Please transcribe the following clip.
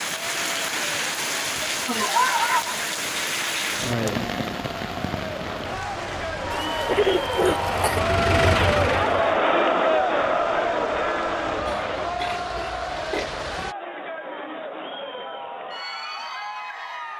(no speech)